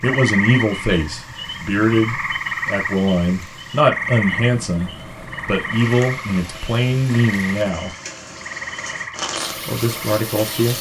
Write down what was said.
It was an evil face, bearded, aquiline, not unhandsome, but evil in its plain meaning now. Oh, this brought it also.